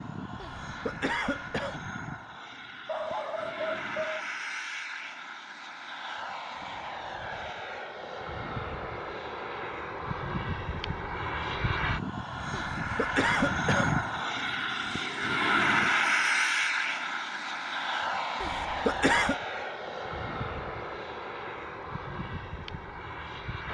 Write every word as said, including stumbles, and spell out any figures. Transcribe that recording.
(no speech)